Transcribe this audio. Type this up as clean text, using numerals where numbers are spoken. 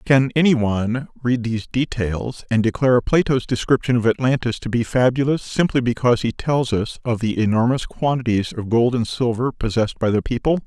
Can anyone read these details and declare Plato's description of Atlantis to be fabulous simply because he tells us of the enormous quantities of gold and silver possessed by the people?